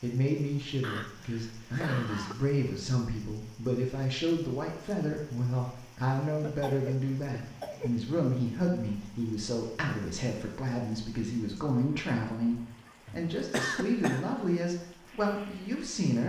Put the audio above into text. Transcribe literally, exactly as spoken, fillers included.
It made me shiver, because I ain't as brave as some people, but if I showed the white feather, well, I know better than do that. In his room, he hugged me. He was so out of his head for gladness because he was going traveling. And just as sweet and lovely as, well, you've seen her.